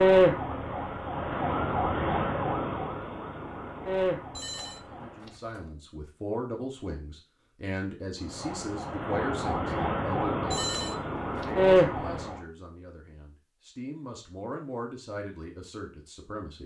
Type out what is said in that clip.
Silence with 4 double swings, and as he ceases, the choir sings passengers, on the other hand, steam must more and more decidedly assert its supremacy.